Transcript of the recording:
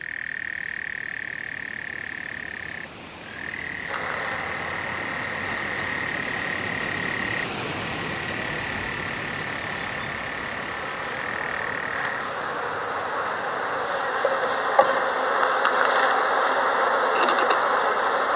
(no speech)